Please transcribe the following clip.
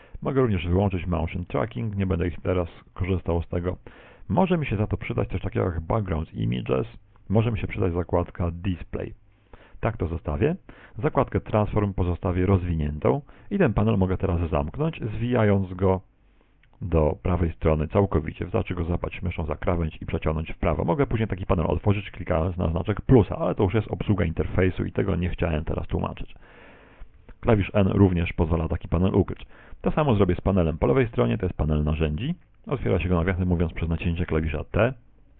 Mogę również wyłączyć motion tracking, nie będę teraz korzystał z tego. Może mi się za to przydać coś takiego jak background images, może mi się przydać zakładka display. Tak to zostawię. Zakładkę transform pozostawię rozwiniętą i ten panel mogę teraz zamknąć, zwijając go do prawej strony całkowicie. Wystarczy go złapać myszą za krawędź i przeciągnąć w prawo. Mogę później taki panel otworzyć, klikając na znaczek plusa, ale to już jest obsługa interfejsu i tego nie chciałem teraz tłumaczyć. Klawisz N również pozwala taki panel ukryć. To samo zrobię z panelem po lewej stronie, to jest panel narzędzi. Otwiera się go, nawiasem mówiąc, przez naciśnięcie klawisza T.